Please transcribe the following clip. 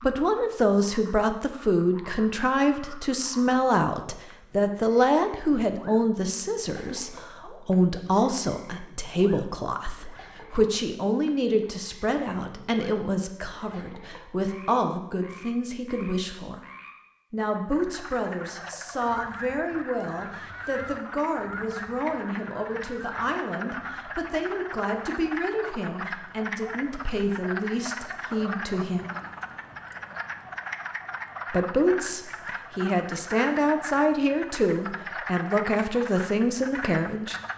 But one of those who brought the food contrived to smell out that the lad who had owned the scissors owned also a tablecloth, which he only needed to spread out, and it was covered with all the good things he could wish for. Now Boots Brothers saw very well that the guard was rowing him over to the island, but they were glad to be rid of him, and didn't pay the least heed to him. But Boots, he had to stand outside here too, and look after the things in the carriage.